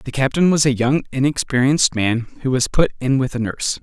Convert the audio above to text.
The captain was a young, inexperienced man who was put in with a nurse.